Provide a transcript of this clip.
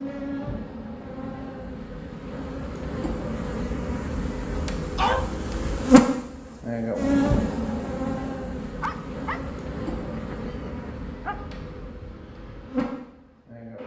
There you go.